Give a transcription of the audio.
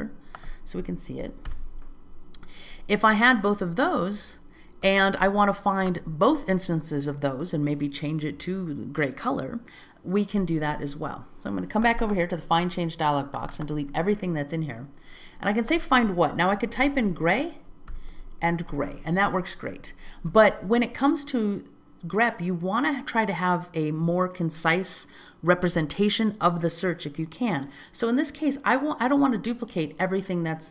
so we can see it. If I had both of those, and I want to find both instances of those and maybe change it to the gray color, we can do that as well. So I'm going to come back over here to the Find Change dialog box and delete everything that's in here. And I can say find what? Now I could type in gray, and that works great. But when it comes to grep, you want to try to have a more concise representation of the search if you can. So in this case, I don't want to duplicate everything that's